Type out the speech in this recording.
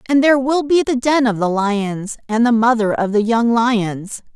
And there will be the den of the lions, and the mother of the young lions.